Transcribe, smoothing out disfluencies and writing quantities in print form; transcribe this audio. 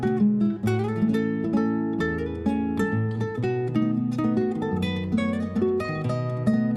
(no speech)